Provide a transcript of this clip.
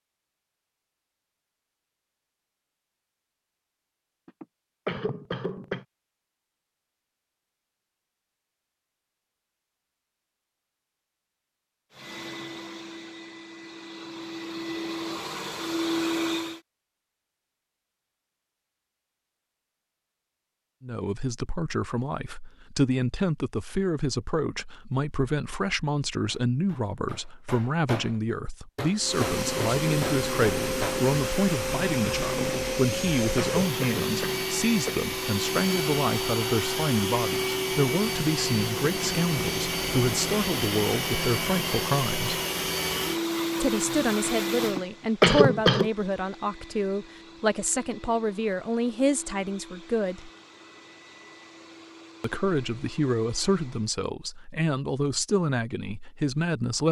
Know of his departure from life, to the intent that the fear of his approach might prevent fresh monsters and new robbers from ravaging the earth. These serpents, gliding into his cradle, were on the point of biting the child, when he, with his own hands, seized them and strangled the life out of their slimy bodies. There were to be seen great scoundrels who had startled the world with their frightful crimes. Teddy stood on his head literally and tore about the neighborhood on Ahch-To like a second Paul Revere, only his tidings were good. The courage of the hero asserted themselves, and, although still in agony, his madness left